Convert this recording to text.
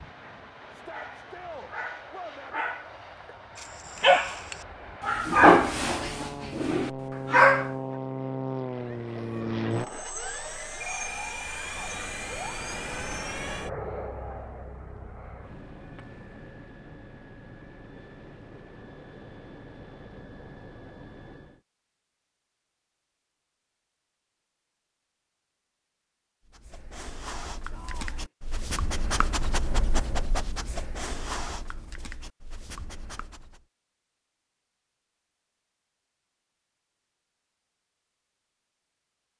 (no speech)